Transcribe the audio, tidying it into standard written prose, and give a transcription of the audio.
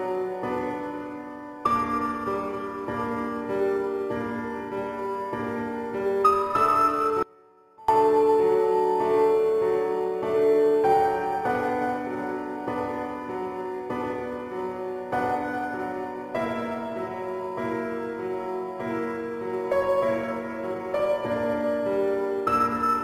(no speech)